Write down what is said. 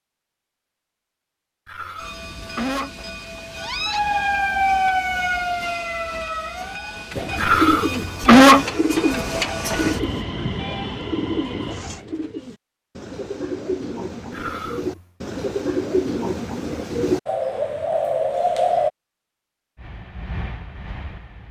(no speech)